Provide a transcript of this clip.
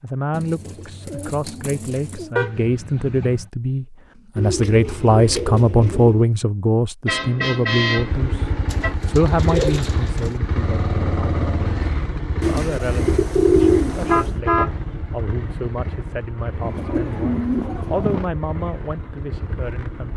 As a man looks across great lakes, I gazed into the days to be, and as the great flies come upon fold wings of ghosts to skim over blue waters, so have my dreams been sailing through the other relatives, of whom so much is said in my papa's memoir. Although my mama went to visit her in